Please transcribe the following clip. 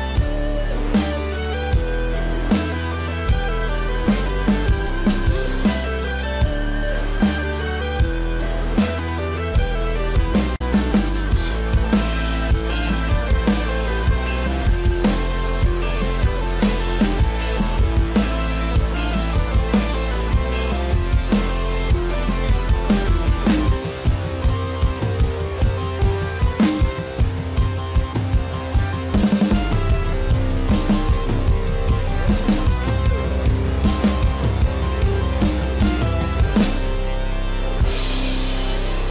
(no speech)